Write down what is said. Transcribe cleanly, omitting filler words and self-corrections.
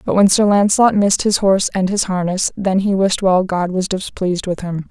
But when Sir Launcelot missed his horse and his harness, then he wist well God was displeased with him.